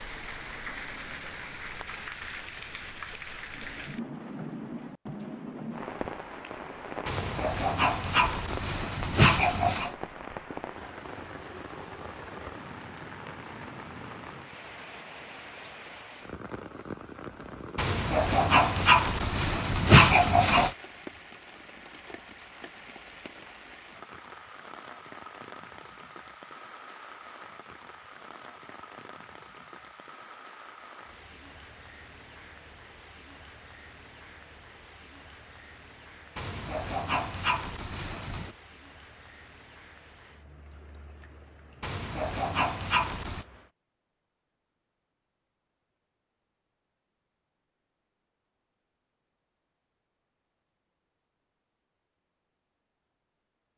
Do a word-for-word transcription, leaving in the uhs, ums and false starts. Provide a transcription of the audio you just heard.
(no speech)